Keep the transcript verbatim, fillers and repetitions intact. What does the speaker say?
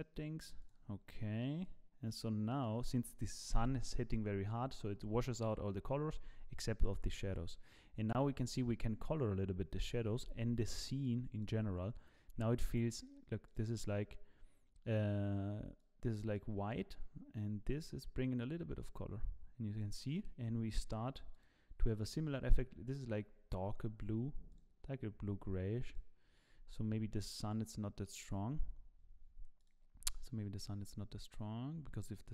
settings. Okay. And so now, since the sun is hitting very hard, so it washes out all the colors except of the shadows. And now we can see we can color a little bit the shadows and the scene in general. Now it feels, look, this is like uh, this is like white, and this is bringing a little bit of color. And you can see, and we start to have a similar effect. This is like darker blue, darker blue grayish. So maybe the sun it's not that strong. So maybe the sun is not as strong, because if the